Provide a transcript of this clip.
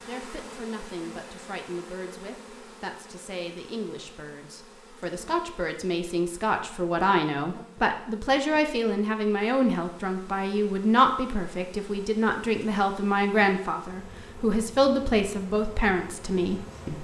They're fit for nothing but to frighten the birds with, that's to say, the English birds. For the Scotch birds may sing Scotch for what I know. But the pleasure I feel in having my own health drunk by you would not be perfect if we did not drink the health of my grandfather, who has filled the place of both parents to me.